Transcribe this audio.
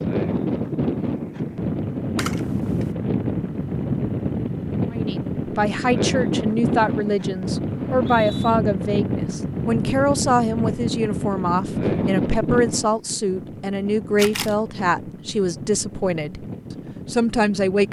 By High Church and New Thought religions, or by a fog of vagueness. When Carol saw him with his uniform off, in a pepper and salt suit and a new gray felt hat, she was disappointed. Sometimes I wake